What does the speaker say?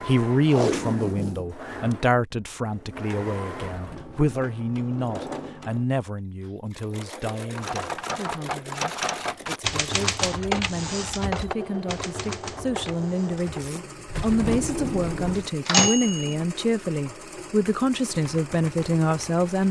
He reeled from the window and darted frantically away again, whither he knew not, and never knew until his dying death. Its pleasures, bodily and mental, scientific and artistic, social and individual, on the basis of work undertaken willingly and cheerfully, with the consciousness of benefiting ourselves and